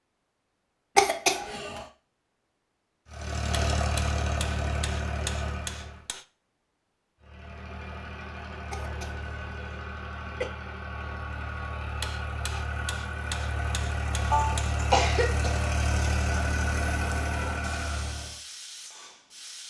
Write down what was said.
(no speech)